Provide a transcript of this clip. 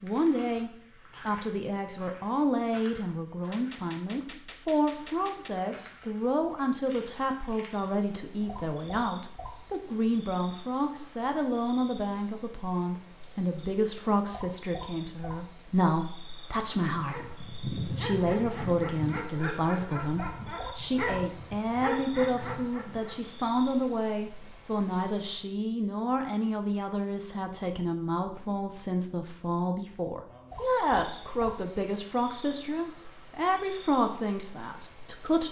One day, after the eggs were all laid and were growing finely, for frogs' eggs grow until the tadpoles are ready to eat their way out, the Green-Brown Frog sat alone on the bank of the pond, and the Biggest Frog's Sister came to her. "Now, touch my heart." She laid her foot against the Little Flower's bosom. She ate every bit of food that she found on the way, for neither she nor any of the others had taken a mouthful since the fall before. "Yes," croaked the Biggest Frog's Sister, "every frog thinks that. To put